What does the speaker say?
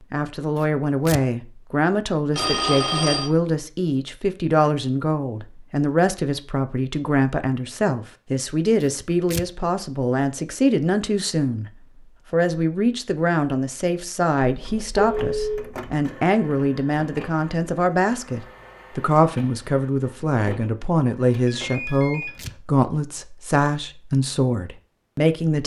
After the lawyer went away, Grandma told us that Jakey had willed us each $50 in gold, and the rest of his property to Grandpa and herself. This we did as speedily as possible, and succeeded none too soon. For as we reached the ground on the safe side, he stopped us, and angrily demanded the contents of our basket. The coffin was covered with a flag, and upon it lay his chapeau, gauntlets, sash, and sword. Making the